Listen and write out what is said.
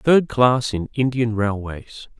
Third class in Indian Railways.